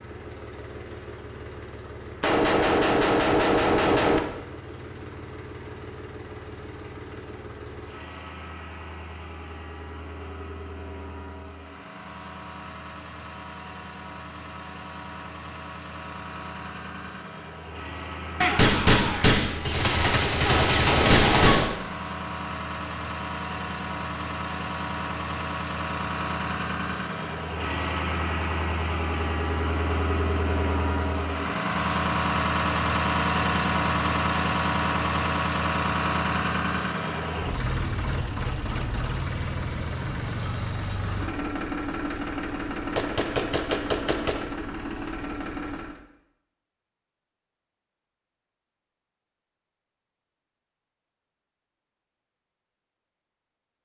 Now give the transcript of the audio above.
(no speech)